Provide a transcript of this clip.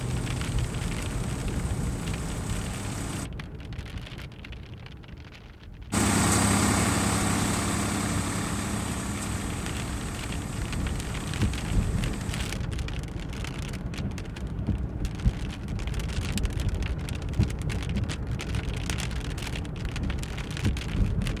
(no speech)